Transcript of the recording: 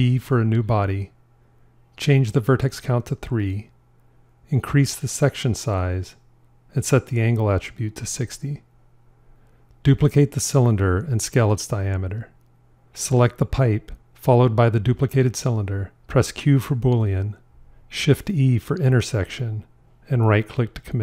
E for a new body. Change the vertex count to 3. Increase the section size and set the angle attribute to 60. Duplicate the cylinder and scale its diameter. Select the pipe, followed by the duplicated cylinder. Press Q for Boolean, Shift E for intersection, and right-click to commit.